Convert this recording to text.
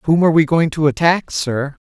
Whom are we going to attack, sir?